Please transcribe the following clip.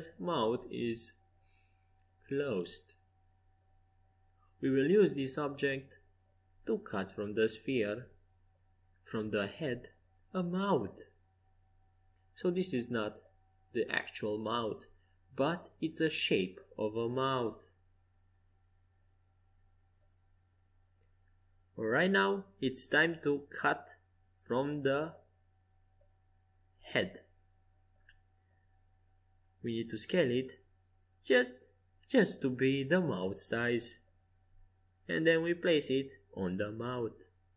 mouth is closed. We will use this object to cut from the sphere, from the head, a mouth. So this is not the actual mouth, but it's a shape of a mouth. Right now, it's time to cut from the head. We need to scale it just to be the mouth size. And then we place it on the mouth.